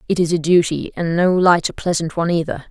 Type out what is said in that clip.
It is a duty, and no light a pleasant one either.